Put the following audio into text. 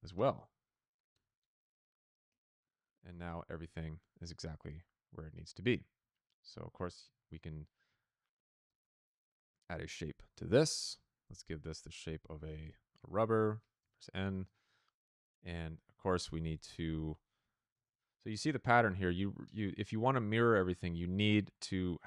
as well. And now everything is exactly where it needs to be. So of course we can add a shape to this. Let's give this the shape of a rubber. Press N. And of course we need to, so you see the pattern here. If you want to mirror everything, you need to